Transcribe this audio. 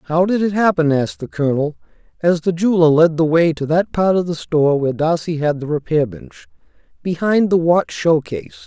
"How did it happen?" asked the colonel, as the jeweler led the way to that part of the store where Darcy had the repair bench, behind the watch showcase.